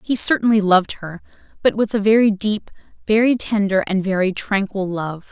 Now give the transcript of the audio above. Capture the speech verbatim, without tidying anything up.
He certainly loved her, but with a very deep, very tender, and very tranquil love.